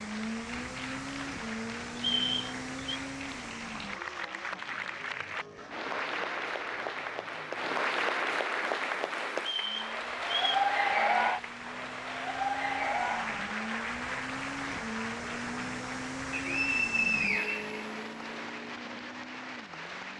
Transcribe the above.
(no speech)